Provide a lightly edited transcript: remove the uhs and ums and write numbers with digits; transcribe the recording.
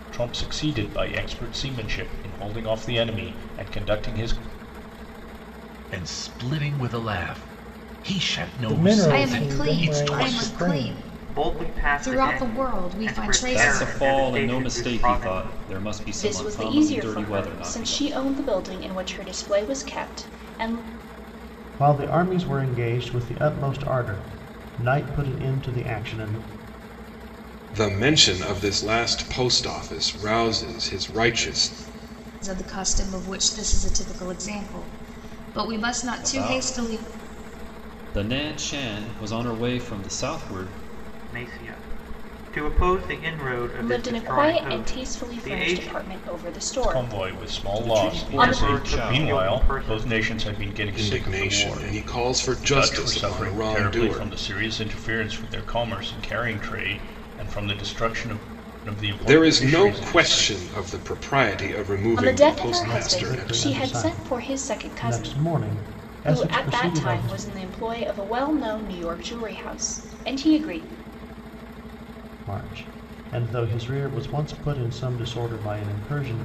Tromp succeeded by expert seamanship in holding off the enemy and conducting his... and splitting with a laugh. He shan't know who I am unclean. I am unclean. Throughout the world, we find traces. That's a fall and no mistake, he thought. There must be some uncommonly dirty weather knocking. Since she owned the building in which her display was kept, and... While the armies were engaged with the utmost ardor, night put an end to the action and... The mention of this last post office rouses his righteous... of the custom of which this is a typical example. But we must not too hastily... The Nan Shan was on her way from the southward. Macia, to oppose the inroad of lived in a quiet and tastefully furnished apartment over the store. Convoy with small loss. Meanwhile, both nations had been getting sick of the war, and he calls for justice upon a wrongdoer. From the serious interference with their commerce and carrying trade, and from the destruction of the important There is no question of the propriety of removing the postmaster. She had sent for his second cousin. Next morning, who at that time was in the employ of a well-known New York jewelry house, and he agreed. March, and though his rear was once put in some disorder by an incursion